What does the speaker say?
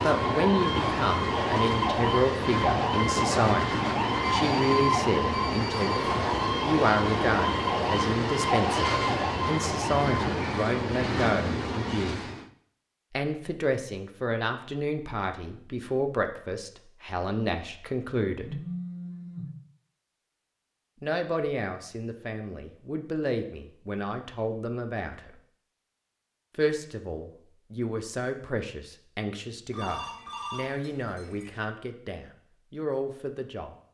But when you become an integral figure in society, she really said integral, you are regarded as indispensable, and society won't let go of you. And for dressing for an afternoon party before breakfast, Helen Nash concluded, nobody else in the family would believe me when I told them about her. First of all, you were so precious, anxious to go. Now you know we can't get down. You're all for the job.